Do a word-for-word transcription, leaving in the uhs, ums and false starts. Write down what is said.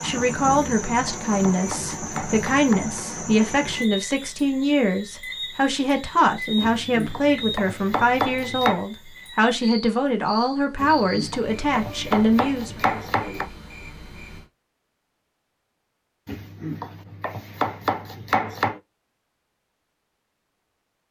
She recalled her past kindness, the kindness, the affection of sixteen years, how she had taught and how she had played with her from five years old, how she had devoted all her powers to attach and amuse her.